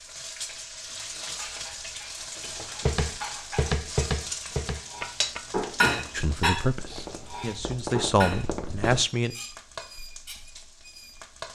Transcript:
For the purpose. As soon as they saw me and asked me